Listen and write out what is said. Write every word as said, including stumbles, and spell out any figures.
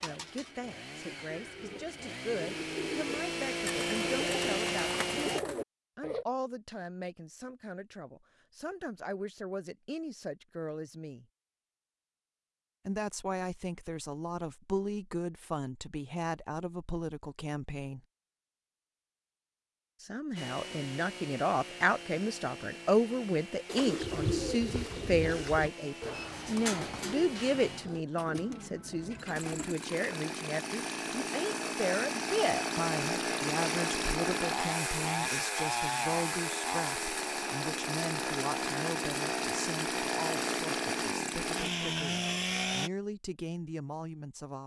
Well, get that, said Grace. It's just as good. Come right back to it and don't tell about it. I'm all the time making some kind of trouble. Sometimes I wish there wasn't any such girl as me. And that's why I think there's a lot of bully good fun to be had out of a political campaign. Somehow, in knocking it off, out came the stopper, and over went the ink on Susie's fair white apron. Now, do give it to me, Lonnie, said Susie, climbing into a chair and reaching after it. You ain't fair a bit. Fine. The average political campaign is just a vulgar scrap in which men who ought to know better descend to all sorts of despicable trickery, merely to gain the emoluments of office.